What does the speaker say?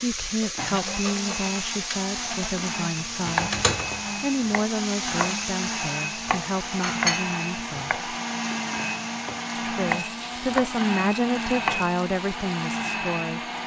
"You can't help being a doll," she said, with a resigned sigh, "any more than those girls downstairs can help not having any fur." True, to this imaginative child everything was a story.